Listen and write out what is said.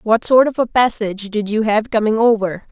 What sort of a passage did you have coming over?